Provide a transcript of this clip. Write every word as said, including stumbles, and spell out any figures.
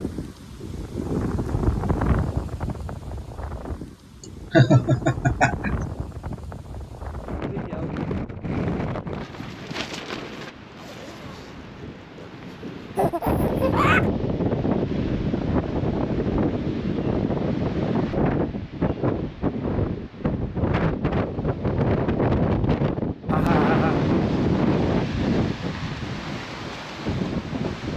(no speech)